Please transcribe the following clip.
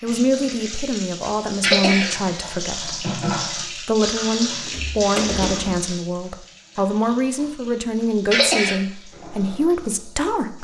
It was merely the epitome of all that Miss Moreland tried to forget. The little one, born without a chance in the world, all the more reason for returning in good season, and here it was dark.